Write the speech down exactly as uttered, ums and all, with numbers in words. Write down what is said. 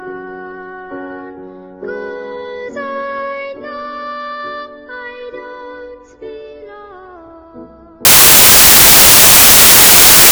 (no speech)